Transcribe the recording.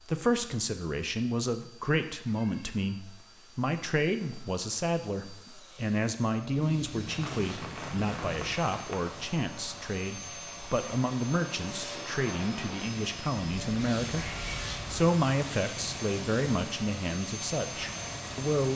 The first consideration was of great moment to me. My trade was a saddler, and as my dealings were chiefly not by a shop or chance trade, but among the merchants trading to the English colonies in America, so my effects lay very much in the hands of such, although